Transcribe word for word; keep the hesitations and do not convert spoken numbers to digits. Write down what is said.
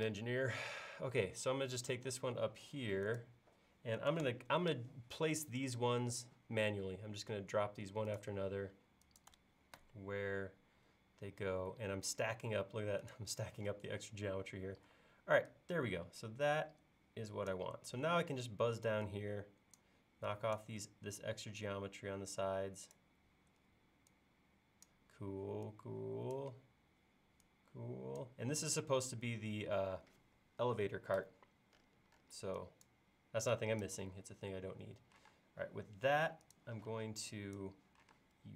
engineer. Okay, so I'm gonna just take this one up here, and I'm gonna I'm gonna place these ones manually. I'm just gonna drop these one after another where they go, and I'm stacking up. Look at that, I'm stacking up the extra geometry here. All right, there we go. So that is what I want. So now I can just buzz down here, knock off these this extra geometry on the sides. Cool, cool, cool. And this is supposed to be the uh, elevator cart. So that's not a thing I'm missing. It's a thing I don't need. All right, with that, I'm going to